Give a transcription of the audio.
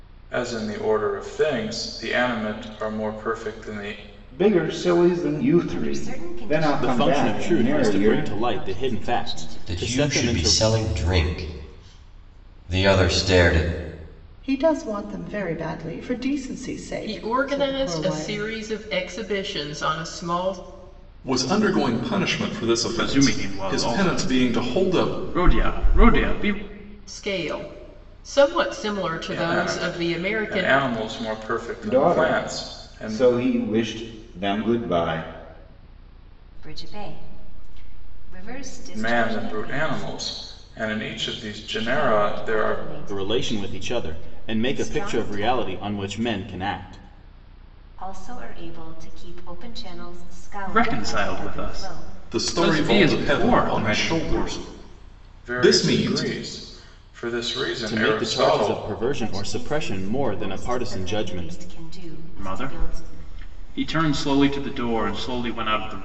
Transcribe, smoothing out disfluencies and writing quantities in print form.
As in the order of things, the animate are more perfect than the bigger sillies than you three. Then I'll come back. The function of truth is to bring to light the hidden facts. That you should be selling drink. The other stared at... He does want them very badly, for decency's sake. He organized a series of exhibitions on a small... was undergoing punishment for this offense, his penance being to hold up... scale. Somewhat similar to those of the American... And animals more perfect than plants. And so he wished them goodbye. Bridget Bay. Man and brute animals. And in each of these genera there are... the relation with each other, and make a picture of reality on which men can act. Also are able to keep open channels reconciled with us. The story falls of heaven on his shoulders. This means... For this reason, to make the charges of perversion or suppression more than a partisan judgment. Mother? He turned slowly to the door and slowly went out of the room.